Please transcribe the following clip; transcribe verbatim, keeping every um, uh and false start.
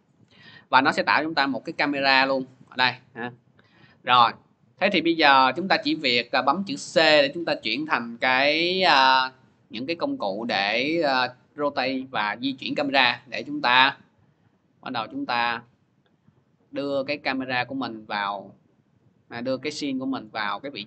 và nó sẽ tạo cho chúng ta một cái camera luôn ở đây ha. Rồi thế thì bây giờ chúng ta chỉ việc uh, bấm chữ C để chúng ta chuyển thành cái uh, những cái công cụ để uh, rotate và di chuyển camera, để chúng ta bắt đầu chúng ta đưa cái camera của mình vào, à, đưa cái scene của mình vào cái vị